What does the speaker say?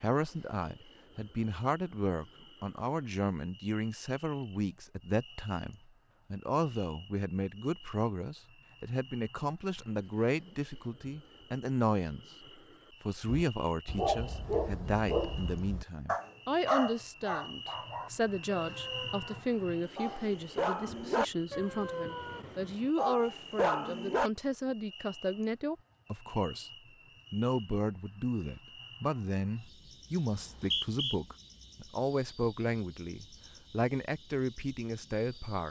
Harris and I had been hard at work on our German during several weeks at that time, and although we had made good progress, it had been accomplished under great difficulty and annoyance, for 3 of our teachers had died in the meantime. "I understand," said the judge, after fingering a few pages of the dispositions in front of him, "that you are a friend of the Contessa di Castagneto?" Of course, no bird would do that. But then, you must stick to the book. I always spoke languidly, like an actor repeating a stale part.